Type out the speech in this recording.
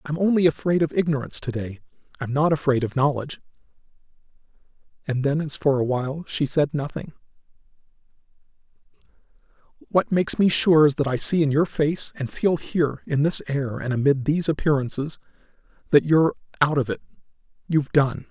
I'm only afraid of ignorance today. I'm not afraid of knowledge." And then, as for a while, she said nothing. "What makes me sure is that I see in your face and feel here, in this air and amid these appearances, that you're out of it. You've done.